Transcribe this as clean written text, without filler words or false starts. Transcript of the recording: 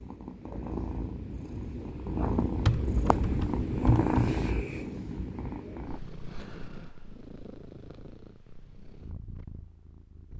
(no speech)